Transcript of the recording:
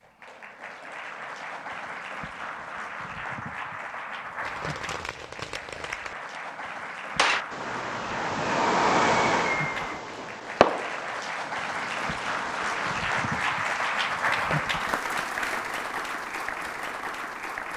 (no speech)